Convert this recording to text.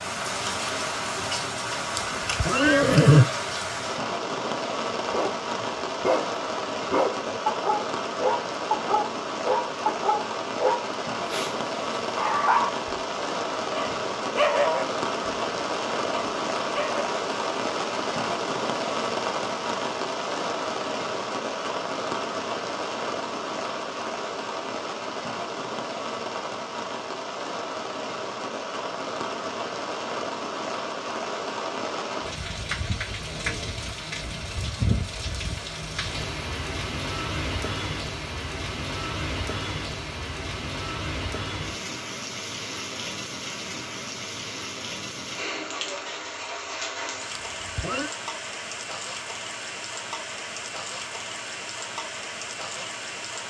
(no speech)